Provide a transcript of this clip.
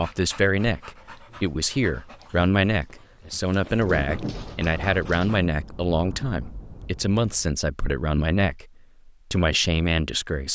off this very neck. It was here, round my neck, sewn up in a rag, and I'd had it round my neck a long time. It's a month since I put it round my neck, to my shame and disgrace.